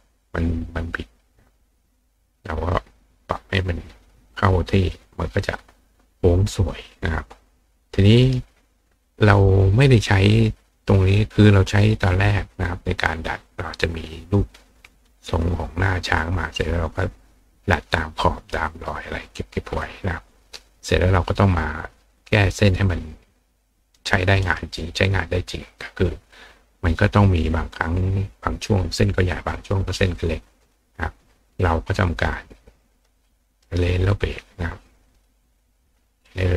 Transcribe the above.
มันผิดเราก็ปรับให้มันเข้าที่มันก็จะโค้งสวยนะครับทีนี้เราไม่ได้ใช้ตรงนี้คือเราใช้ตอนแรกนะครับในการดัดเราจะมีรูปทรงของหน้าช้างมาเสร็จแล้วเราก็ดัดตามขอบตามรอยอะไรเก็บไว้นะครับเสร็จแล้วเราก็ต้องมาแก้เส้นให้มันใช้ได้งานจริงใช้งานได้จริงก็คือมันก็ต้องมีบางครั้งบางช่วงเส้นก็ใหญ่บางช่วงก็เส้นก็เล็กนะครับเราก็ทำการเลนแล้วเบรกนะครับ